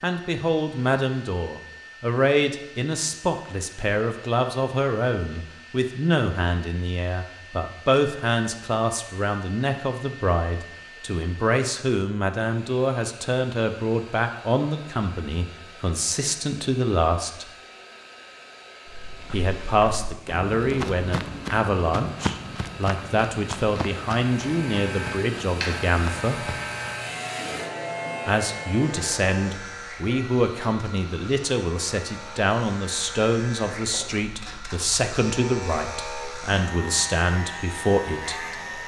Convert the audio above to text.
And behold Madame Dor, arrayed in a spotless pair of gloves of her own, with no hand in the air, but both hands clasped round the neck of the bride, to embrace whom Madame Dor has turned her broad back on the company, consistent to the last. He had passed the gallery when an avalanche, like that which fell behind you near the bridge of the Gampher. As you descend, we who accompany the litter will set it down on the stones of the street, the second to the right, and will stand before it.